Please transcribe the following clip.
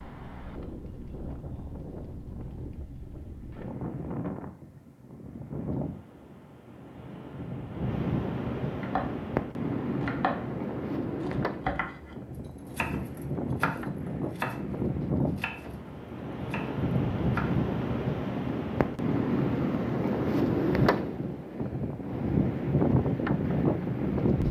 (no speech)